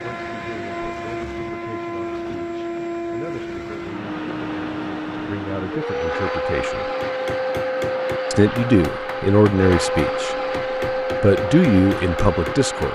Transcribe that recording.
Bring out a different interpretation that you do in ordinary speech, but do you in public discourse?